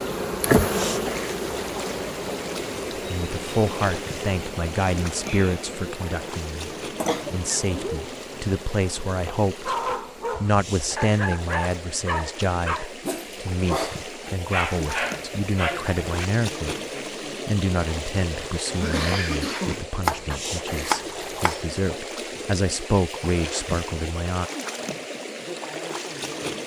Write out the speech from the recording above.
And with a full heart thanked my guiding spirits for conducting me in safety to the place where I hoped, notwithstanding my adversary's jibe, to meet and grapple with. You do not credit my narrative, and do not intend to pursue my enemy with the punishment which is his desert. As I spoke, rage sparkled in my eye.